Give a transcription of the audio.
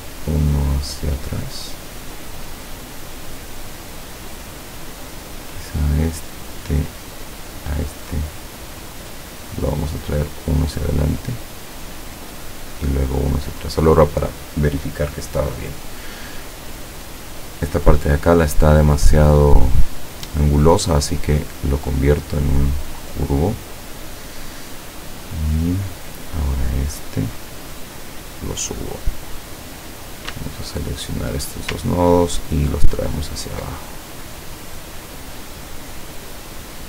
uno hacia atrás. A este lo vamos a traer uno hacia adelante y luego uno hacia atrás, solo ahora para verificar que estaba bien. Esta parte de acá la está demasiado angulosa, así que lo convierto en un curvo. Y ahora este lo subo. Vamos a seleccionar estos dos nodos y los traemos hacia abajo.